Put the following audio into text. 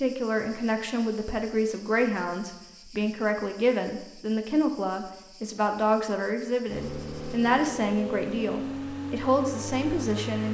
particular in connection with the pedigrees of greyhounds being correctly given, then the Kennel Club is about dogs that are exhibited, and that is saying a great deal. It holds the same position in